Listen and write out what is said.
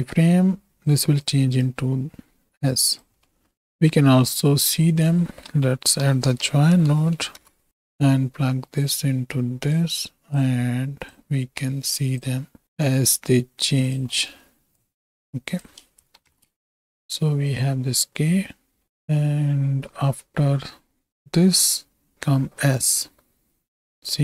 frame, this will change into S. We can also see them. Let's add the join node and plug this into this, and we can see them as they change. Okay, so we have this K, and after this come S.